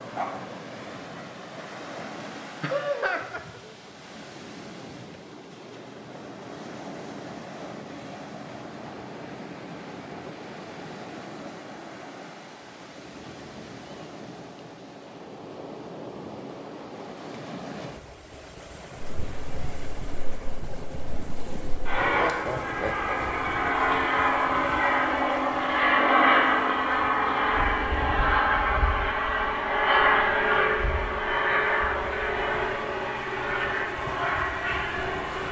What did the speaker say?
(no speech)